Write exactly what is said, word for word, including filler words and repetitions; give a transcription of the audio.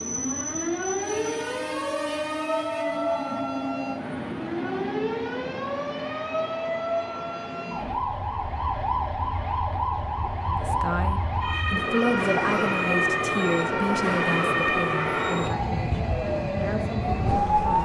Floods of agonized tears beating against the pane.